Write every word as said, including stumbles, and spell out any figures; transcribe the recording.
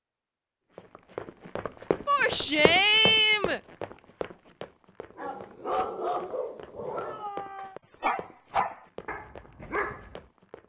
For shame!